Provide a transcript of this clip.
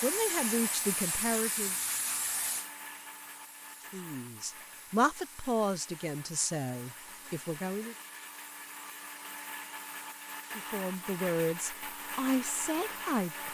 When they had reached the comparative trees, Moffat paused again to say, if we're going to perform the words, I said I'd